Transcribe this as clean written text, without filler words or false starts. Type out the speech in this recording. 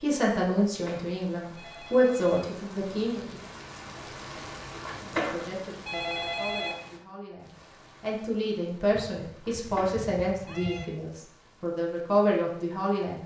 He sent a nuncio into England, who exhorted the king to project the Holy Land and to lead in person his forces against the infidels for the recovery of the Holy Land.